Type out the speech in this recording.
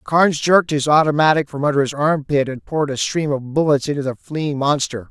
Carnes jerked his automatic from under his armpit and poured a stream of bullets into the fleeing monster.